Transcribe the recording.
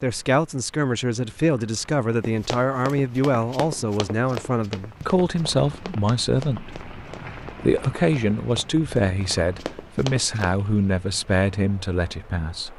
Their scouts and skirmishers had failed to discover that the entire army of Buell also was now in front of them. Called himself my servant. The occasion was too fair, he said, for Miss Howe, who never spared him to let it pass.